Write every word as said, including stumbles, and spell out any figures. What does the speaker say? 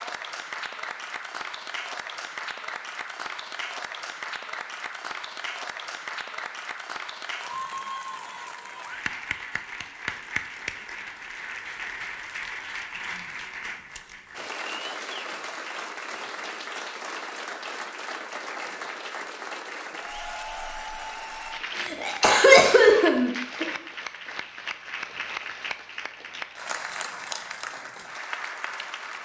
(no speech)